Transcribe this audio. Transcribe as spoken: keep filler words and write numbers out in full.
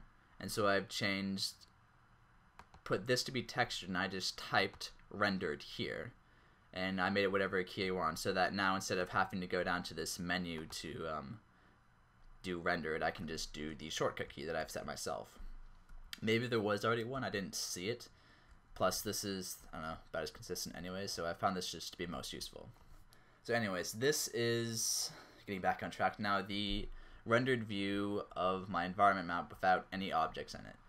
And so I've changed, put this to be textured, and I just typed rendered here. And I made it whatever key I want, so that now instead of having to go down to this menu to um, do rendered, I can just do the shortcut key that I've set myself. Maybe there was already one, I didn't see it. Plus this is, I don't know, about as consistent anyway, so I found this just to be most useful. So anyways, this is, getting back on track now, the rendered view of my environment map without any objects in it.